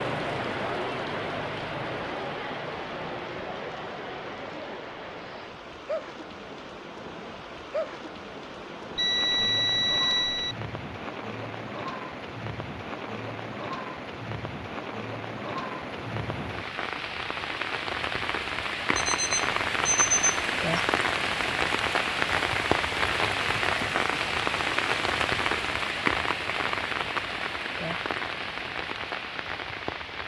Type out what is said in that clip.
(no speech)